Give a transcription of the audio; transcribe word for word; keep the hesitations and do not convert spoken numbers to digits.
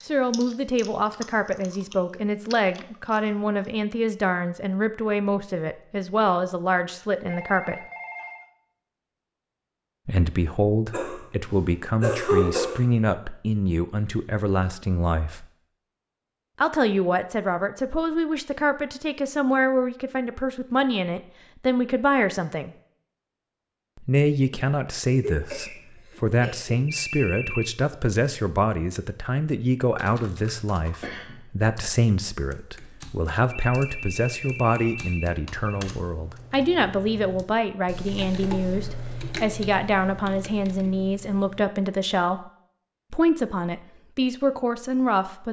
Cyril moved the table off the carpet as he spoke, and its leg caught in one of Anthea's darns and ripped away most of it, as well as a large slit in the carpet. And behold, it will become a tree springing up in you unto everlasting life. I'll tell you what, said Robert. Suppose we wish the carpet to take us somewhere where we could find a purse with money in it, then we could buy her something. Nay, ye cannot say this. For that same spirit which doth possess your bodies at the time that ye go out of this life, that same spirit will have power to possess your body in that eternal world. I do not believe it will bite, Raggedy Andy mused, as he got down upon his hands and knees and looked up into the shell. Points upon it. These were coarse and rough, but